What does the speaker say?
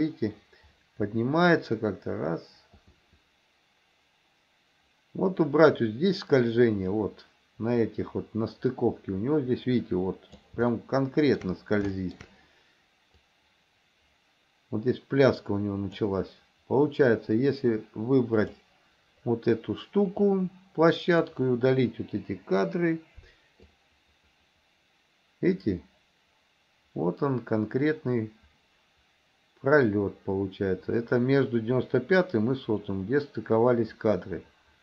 Видите, поднимается как-то раз. Вот убрать вот здесь скольжение, вот на этих вот, на стыковке. У него здесь, видите, вот прям конкретно скользит. Вот здесь пляска у него началась. Получается, если выбрать вот эту штуку, площадку, и удалить вот эти кадры, видите, вот он конкретный пролет получается. Это между 95-м и 100-м, где стыковались кадры.